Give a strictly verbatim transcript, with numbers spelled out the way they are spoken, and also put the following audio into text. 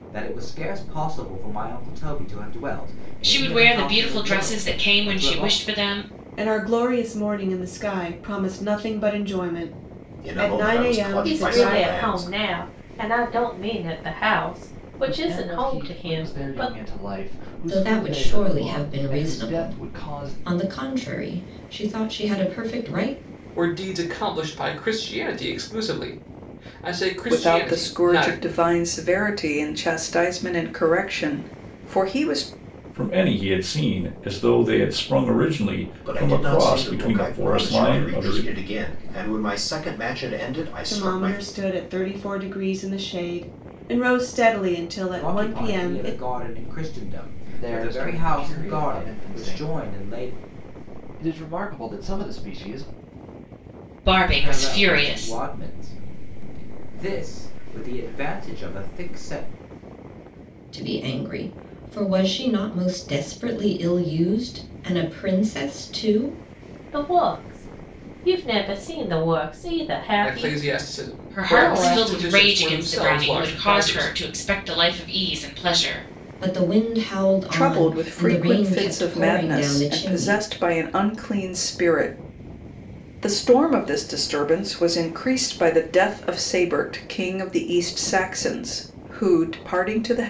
that it was scarce possible for my Uncle Toby to have dwelt. She would wear the beautiful dresses that came when she wished for them. And our glorious morning in the sky promised nothing but enjoyment. You know, at nine a m He's really at home now, and I don't mean at the house, which isn't home to him, but though that would surely have been reasonable. On the contrary, she thought she had a perfect right. Or deeds accomplished by Christianity exclusively. I say Christianity, without the scourge of divine severity and chastisement and correction, for he was from any he had seen, as though they had sprung originally but from a cross between the forest line of his... it again, and when my second match had ended, I thermometer my... stood at thirty-four degrees in the shade, and rose steadily until at one p m it... garden in Christendom. There, the very house and garden was joined and laid... It is remarkable that some of the species... Barbing was furious. This, with the advantage of a thick set... To be angry. For was she not most desperately ill-used, and a princess, too? The works. You've never seen the works either, have you? Ecclesiasticism. Her heart was filled with rage against the branding which caused her to expect a life of ease and pleasure. But the wind howled on, troubled with frequent fits of madness, and possessed by an unclean spirit. The storm of this disturbance was increased by the death of Sabert, king of the East Saxons, who, departing to the